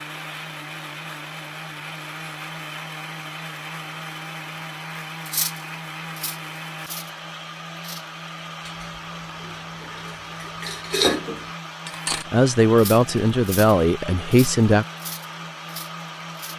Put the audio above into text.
As they were about to enter the valley and hastened after